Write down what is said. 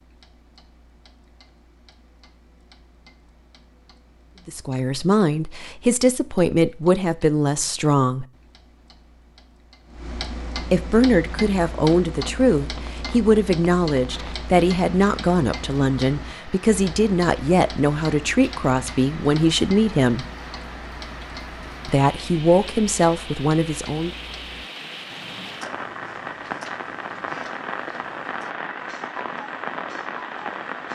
the squire's mind, his disappointment would have been less strong. If Bernard could have owned the truth, he would have acknowledged that he had not gone up to London because he did not yet know how to treat Crosbie when he should meet him. That he woke himself with one of his own